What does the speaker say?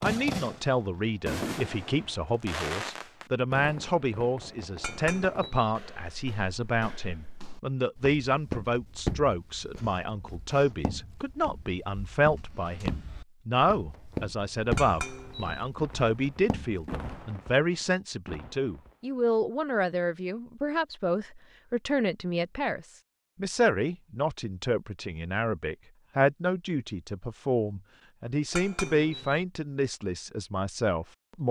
I need not tell the reader, if he keeps a hobby horse, that a man's hobby horse is as tender a part as he has about him, and that these unprovoked strokes at my Uncle Toby's could not be unfelt by him. No, as I said above, my Uncle Toby did feel them, and very sensibly too. You will, one or other of you, perhaps both, return it to me at Paris. Mysseri, not interpreting in Arabic, had no duty to perform, and he seemed to be faint and listless as myself.